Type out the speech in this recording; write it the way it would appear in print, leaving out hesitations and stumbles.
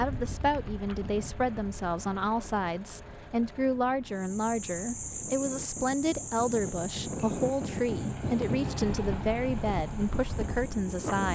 Out of the spout even did they spread themselves on all sides, and grew larger and larger. It was a splendid elder bush, a whole tree, and it reached into the very bed and pushed the curtains aside.